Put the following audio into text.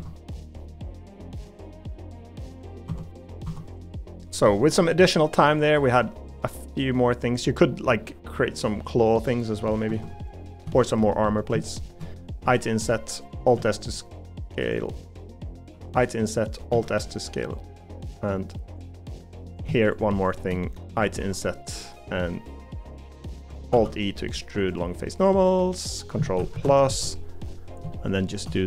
So with some additional time there, we had a few more things. You could like create some claw things as well, maybe, or some more armor plates. I to inset, Alt S to scale. I to inset, Alt S to scale. And here one more thing, I to inset and Alt E to extrude long face normals, Control plus, and then just do